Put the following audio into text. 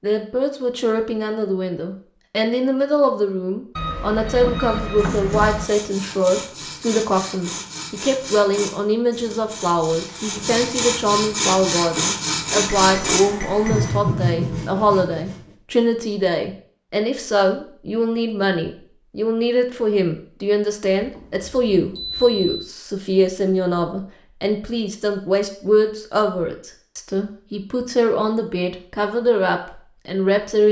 The birds were chirruping under the window, and in the middle of the room, on a table covered with a white satin shroud, stood a coffin. He kept dwelling on images of flowers. He fancied a charming flower garden, a bright, warm, almost hot day, a holiday, Trinity Day. And if so, you will need money. You will need it for him. Do you understand? It's for you, Sofia Semyonovna, and please don't waste words over it. He put her on the bed, covered her up, and wrapped her